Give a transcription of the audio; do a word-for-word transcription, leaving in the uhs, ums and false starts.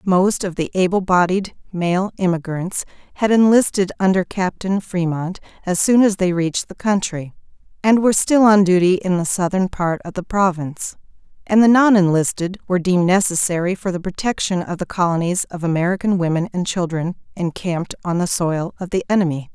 Most of the able-bodied male immigrants had enlisted under Captain Fremont as soon as they reached the country, and were still on duty in the southern part of the province, and the non-enlisted were deemed necessary for the protection of the colonies of American women and children encamped on the soil of the enemy.